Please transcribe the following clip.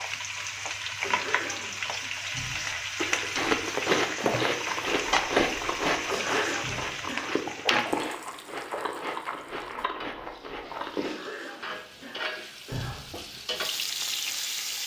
(no speech)